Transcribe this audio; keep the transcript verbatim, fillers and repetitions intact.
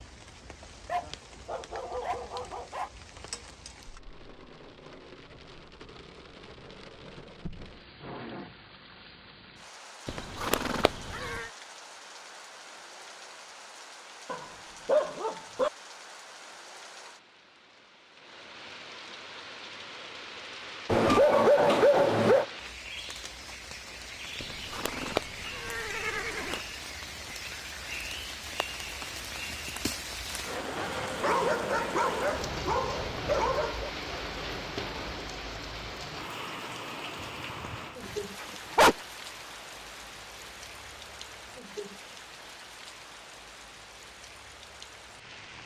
(no speech)